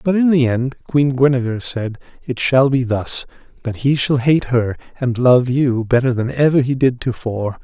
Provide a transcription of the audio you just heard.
But in the end Queen Guinevere said, "It shall be thus, but he shall hate her and love you better than ever he did tofore.